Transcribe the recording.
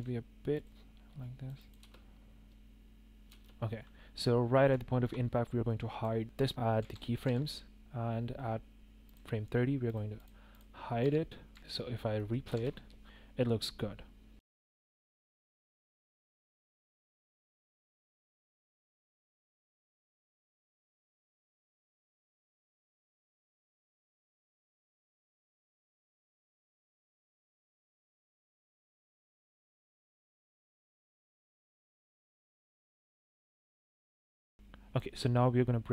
Maybe a bit like this. Okay, so right at the point of impact, we are going to hide this. Add the keyframes, and at frame 30, we are going to hide it. So if I replay it, it looks good. Okay, so now we're going to